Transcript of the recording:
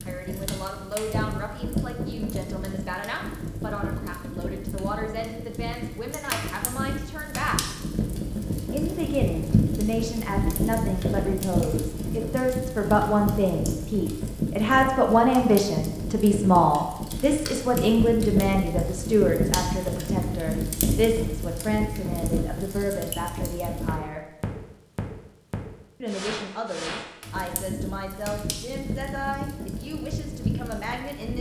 Pirating with a lot of low-down ruffians like you, gentlemen, is bad enough, but on a craft loaded to the water's edge with advanced women, I have a mind to turn back. In the beginning, the nation asks nothing but repose. It thirsts for but one thing, peace. It has but one ambition, to be small. This is what England demanded of the Stuarts after the Protector. This is what France demanded of the Bourbons after the Empire. In the wish of others, I says to myself, Jim, says I, if you wishes to become a magnate in this